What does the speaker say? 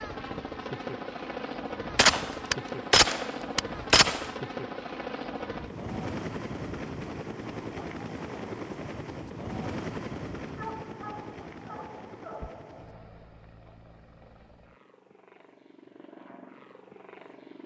(no speech)